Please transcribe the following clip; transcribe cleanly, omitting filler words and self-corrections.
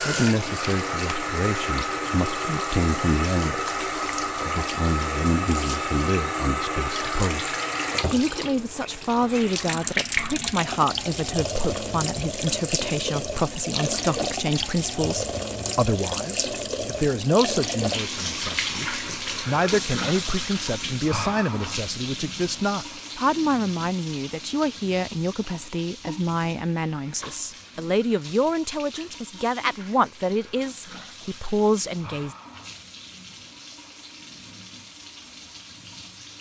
Nothing necessary for respiration must be obtained from the animals, of which only a limited number can live on the space supposed. He looked at me with such fatherly regard that it pricked my heart ever to have poked fun at his interpretation of prophecy on stock exchange principles. Otherwise, if there is no such universal necessity, neither can any preconception be a sign of a necessity which exists not. Pardon my reminding you that you are here in your capacity as my amanuensis. A lady of your intelligence must gather at once that it is... He paused and gazed.